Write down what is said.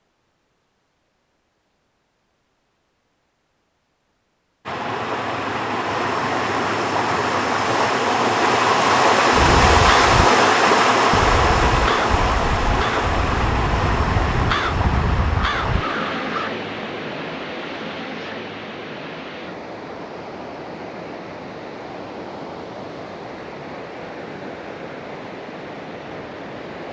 (no speech)